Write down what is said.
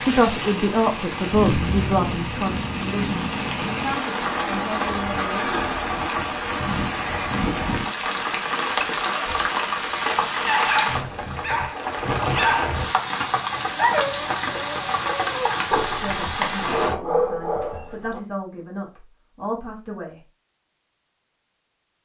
He thought it would be awkward for both to be brought into conversation. But that is all given up, all passed away.